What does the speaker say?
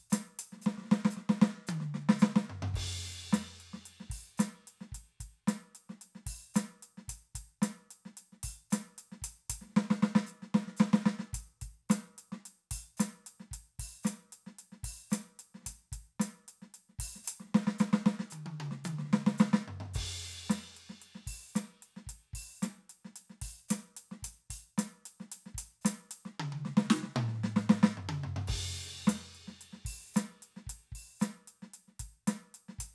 (no speech)